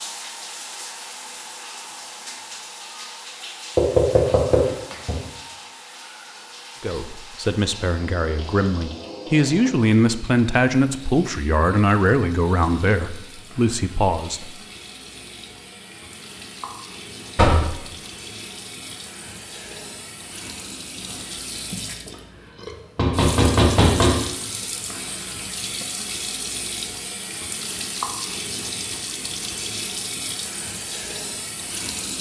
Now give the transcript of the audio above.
"Go," said Miss Berengaria grimly. "He is usually in Miss Plantagenet's poultry yard, and I rarely go round there." Lucy paused.